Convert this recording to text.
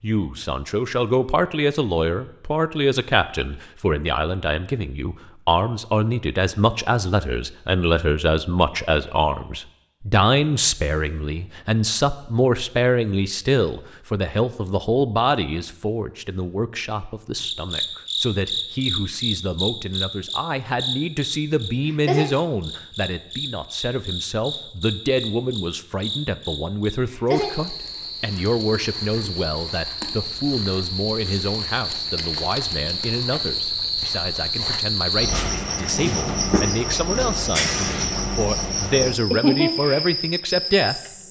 You, Sancho, shall go partly as a lawyer, partly as a captain, for in the island I am giving you, arms are needed as much as letters, and letters as much as arms. Dine sparingly, and sup more sparingly still, for the health of the whole body is forged in the workshop of the stomach, so that he who sees the mote in another's eye had need to see the beam in his own, that it be not said of himself, the dead woman was frightened at the one with her throat cut. And your worship knows well that the fool knows more in his own house than the wise man in another's. Besides, I can pretend my right is disabled and make someone else sign for me, for there's a remedy for everything except death.